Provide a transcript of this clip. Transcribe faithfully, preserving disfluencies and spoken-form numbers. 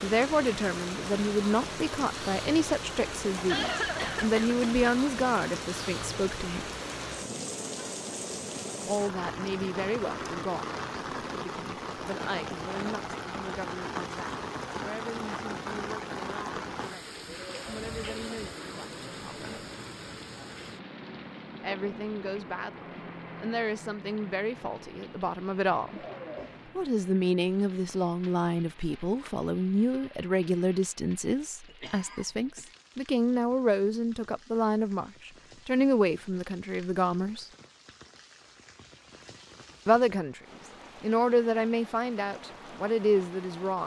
He therefore determined that he would not be caught by any such tricks as these, and that he would be on his guard if the Sphinx spoke to him. "All that may be very well for God," said the king, "but I can learn nothing from a government like that, where everything seems to be working around and when everybody knows the problem. Everything goes badly, and there is something very faulty at the bottom of it all." "What is the meaning of this long line of people following you at regular distances?" asked the Sphinx. The king now arose and took up the line of march, turning away from the country of the Gommers. "Of other countries, in order that I may find out what it is that is wrong